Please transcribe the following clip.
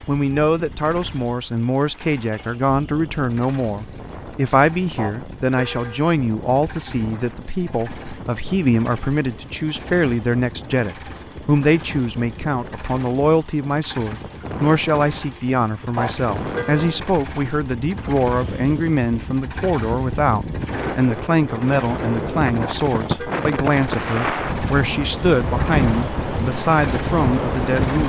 when we know that Tardos Mors and Mors Kajak are gone to return no more. If I be here, then I shall join you all to see that the people of Helium are permitted to choose fairly their next Jeddak. Whom they choose may count upon the loyalty of my sword, nor shall I seek the honor for myself." As he spoke, we heard the deep roar of angry men from the corridor without, and the clank of metal and the clang of swords. I glanced at her, where she stood behind me, beside the throne of the dead ruler.